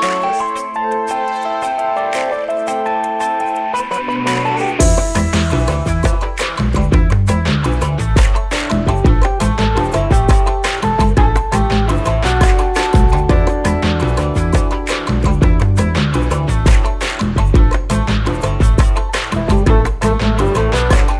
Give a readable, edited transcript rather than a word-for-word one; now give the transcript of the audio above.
(no speech)